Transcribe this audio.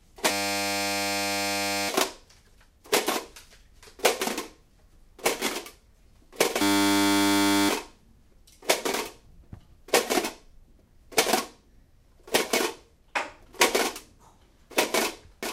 (no speech)